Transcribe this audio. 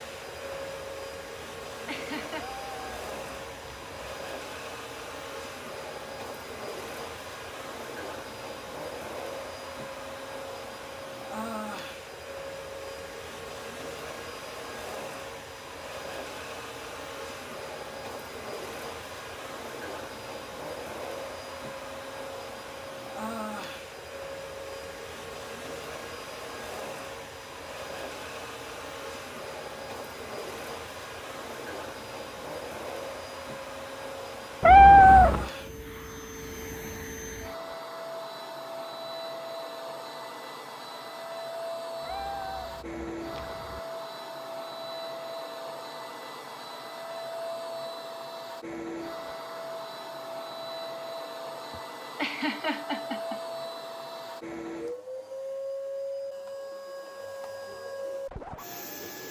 (no speech)